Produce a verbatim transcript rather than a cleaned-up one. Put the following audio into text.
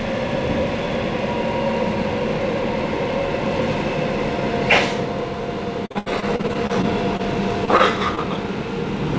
(no speech)